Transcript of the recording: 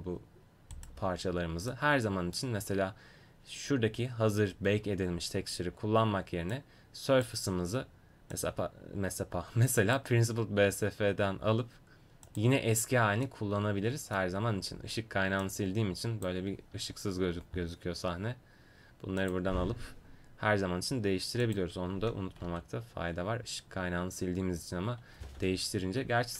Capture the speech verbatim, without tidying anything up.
bu parçalarımızı. Her zaman için mesela şuradaki hazır bake edilmiş texture'ı kullanmak yerine surface'ımızı mesela, mesela, mesela Principled B S F'den alıp yine eski halini kullanabiliriz her zaman için. Işık kaynağını sildiğim için böyle bir ışıksız gözük gözüküyor sahne. Bunları buradan alıp her zaman için değiştirebiliyoruz. Onu da unutmamakta fayda var. Işık kaynağını sildiğimiz için ama değiştirince. Gerçi